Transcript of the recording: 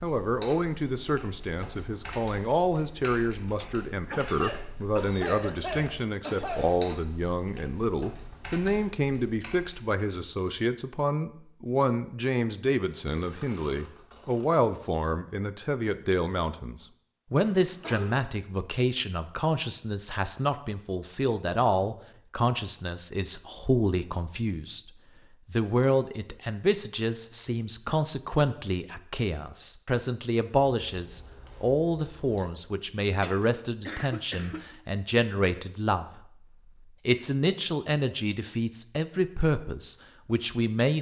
However, owing to the circumstance of his calling all his terriers Mustard and Pepper, without any other distinction except old and young and little, the name came to be fixed by his associates upon one James Davidson of Hindley, a wild farm in the Teviotdale Mountains. When this dramatic vocation of consciousness has not been fulfilled at all, consciousness is wholly confused. The world it envisages seems consequently a chaos, presently abolishes all the forms which may have arrested attention and generated love. Its initial energy defeats every purpose which we may